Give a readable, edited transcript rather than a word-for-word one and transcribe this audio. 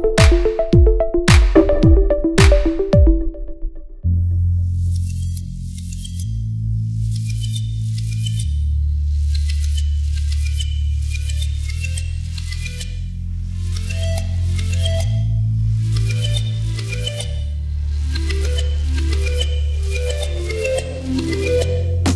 (no speech)